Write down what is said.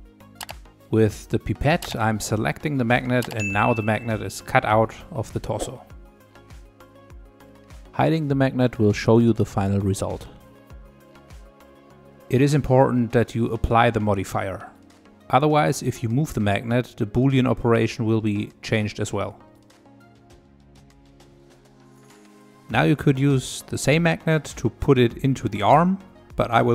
With the pipette, I'm selecting the magnet, and now the magnet is cut out of the torso. Hiding the magnet will show you the final result. It is important that you apply the modifier. Otherwise, if you move the magnet, the Boolean operation will be changed as well. Now you could use the same magnet to put it into the arm, but I will